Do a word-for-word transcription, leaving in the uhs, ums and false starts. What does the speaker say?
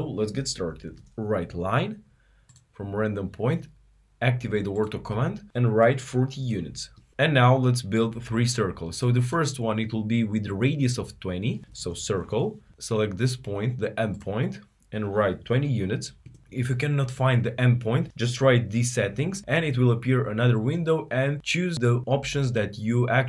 let's get started. Write line from random point, activate the ortho command and write forty units. And now let's build three circles. So the first one, it will be with the radius of twenty. So circle, select this point, the end point, and write twenty units. If you cannot find the endpoint, just write these settings and it will appear another window, and choose the options that you actually